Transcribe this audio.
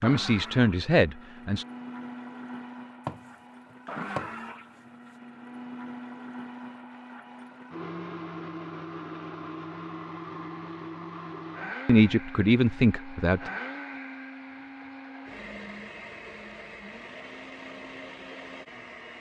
Ramesses turned his head and in Egypt could even think without